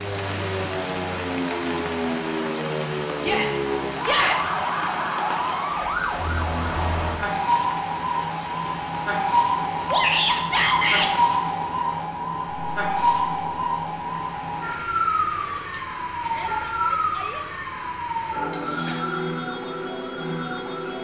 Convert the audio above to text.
Yes! Yes! What are you doing?